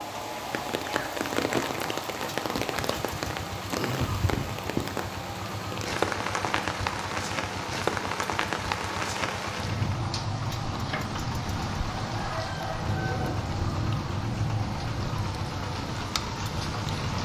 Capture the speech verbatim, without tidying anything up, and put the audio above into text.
(no speech)